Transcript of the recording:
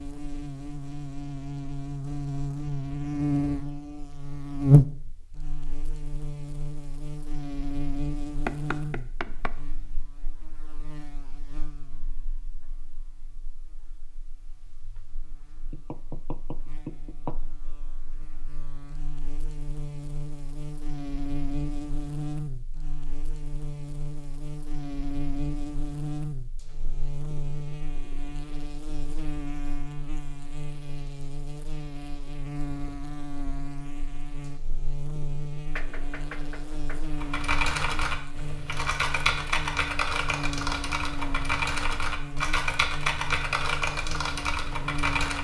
(no speech)